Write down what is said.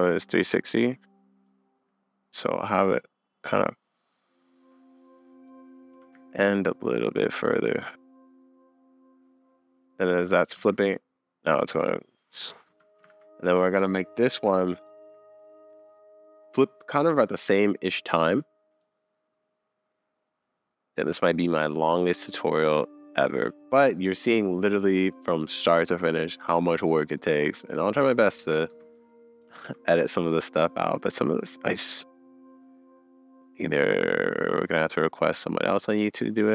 is 360. So I'll have it kind of end a little bit further. And as that's flipping, now it's going to, and then we're going to make this one flip kind of at the same-ish time. And this might be my longest tutorial ever, but you're seeing literally from start to finish how much work it takes. And I'll try my best to edit some of the stuff out, but some of this, either we're going to have to request someone else on YouTube to do it,